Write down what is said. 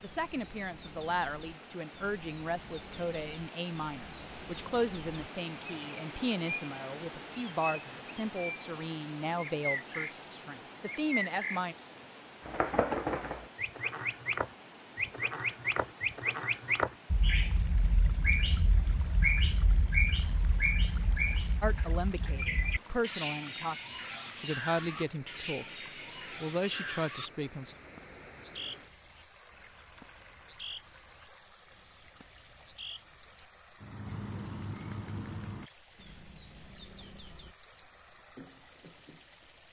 The second appearance of the latter leads to an urging restless coda in A minor, which closes in the same key and pianissimo with a few bars of the simple, serene, now veiled first string. The theme in F minor art alembicated, personal and intoxicating. She could hardly get him to talk, although she tried to speak on